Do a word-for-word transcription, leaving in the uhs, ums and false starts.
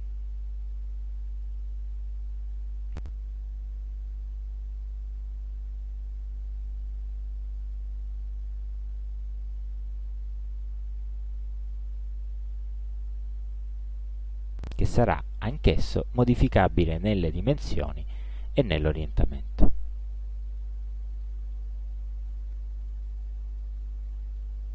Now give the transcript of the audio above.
che sarà anch'esso modificabile nelle dimensioni e nell'orientamento.